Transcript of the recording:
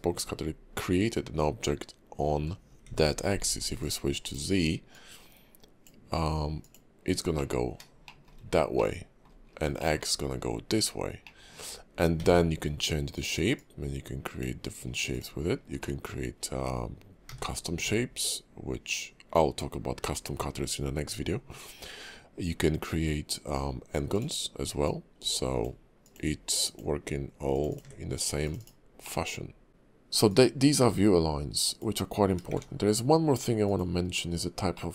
box cutter created an object on that axis. If we switch to Z, it's gonna go that way, and X gonna go this way. And then you can change the shape, and you can create different shapes with it. You can create custom shapes, which I'll talk about custom cutters in the next video. You can create endguns as well, so it's working all in the same fashion. So these are viewer lines, which are quite important. There is one more thing I want to mention, is a type of